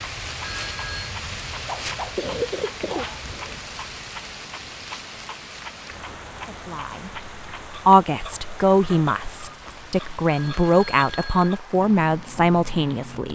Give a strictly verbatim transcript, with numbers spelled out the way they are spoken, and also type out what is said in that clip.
August, go he must. A grin broke out upon the four mouths simultaneously.